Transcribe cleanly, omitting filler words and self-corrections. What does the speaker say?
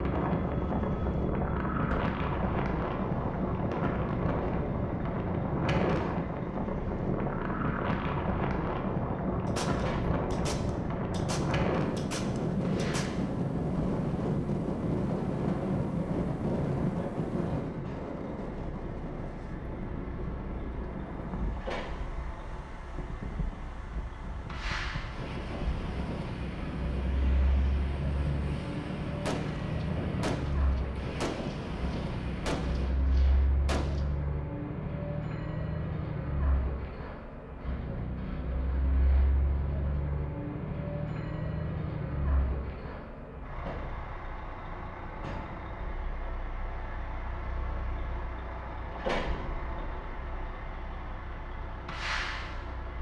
(no speech)